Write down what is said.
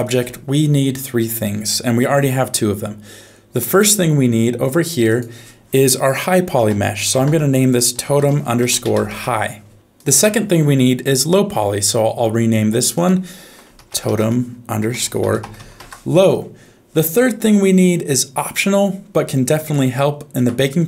object, we need 3 things, and we already have 2 of them. The first thing we need over here is our high poly mesh, so I'm going to name this totem_high. The second thing we need is low poly, so I'll rename this one totem_low. The third thing we need is optional, but can definitely help in the baking